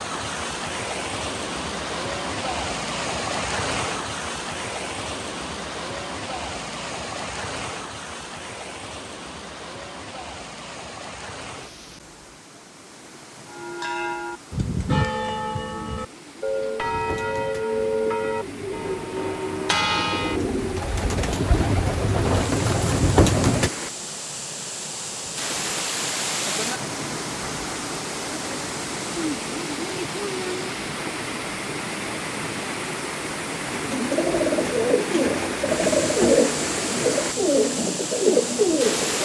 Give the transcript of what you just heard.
(no speech)